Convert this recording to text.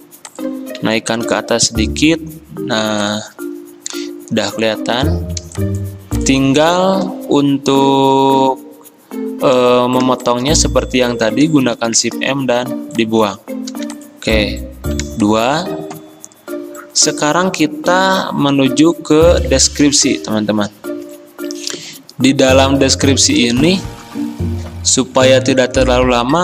naikkan ke atas sedikit. Nah, udah kelihatan. Tinggal untuk memotongnya seperti yang tadi, gunakan Shift M dan dibuang. Oke, 2. Sekarang kita menuju ke deskripsi, teman-teman. Di dalam deskripsi ini, supaya tidak terlalu lama,